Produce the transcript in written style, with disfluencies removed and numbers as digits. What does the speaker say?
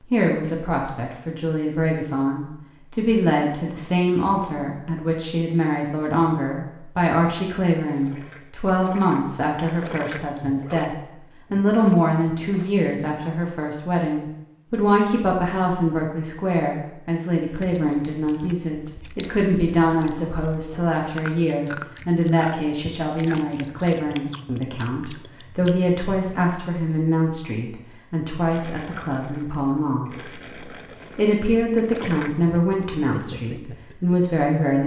Here was a prospect for Julia Brabazon, to be led to the same altar at which she had married Lord Ongar, by Archie Clavering, 12 months after her first husband's death, and little more than 2 years after her first wedding. But why keep up a house in Berkeley Square, as Lady Clavering did not use it? It couldn't be done, I suppose, till after a year, and in that case she shall be married at Clavering, the Count, though he had twice asked for him in Mount Street, and twice at the club in Pall Mall. It appeared that the Count never went to Mount Street, and was very rarely